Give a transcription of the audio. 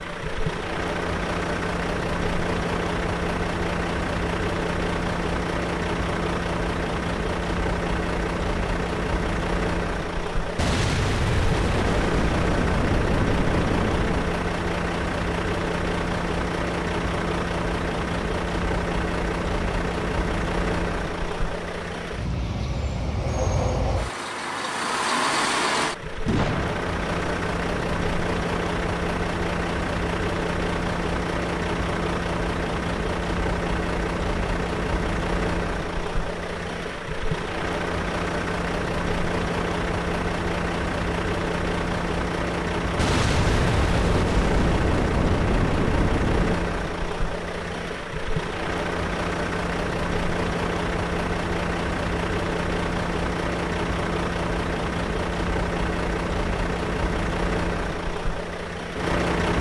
(no speech)